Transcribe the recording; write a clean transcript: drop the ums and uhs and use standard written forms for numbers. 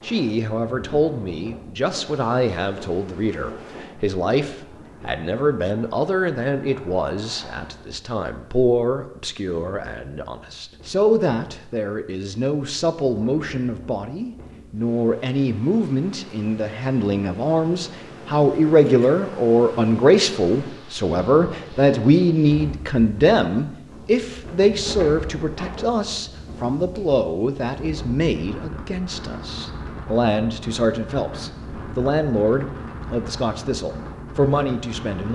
She, however, told me just what I have told the reader. His life had never been other than it was at this time, poor, obscure, and honest. So that there is no supple motion of body, nor any movement in the handling of arms, how irregular or ungraceful soever, that we need condemn, if they serve to protect us from the blow that is made against us. Land to Sergeant Phelps, the landlord of the Scotch Thistle, for money to spend in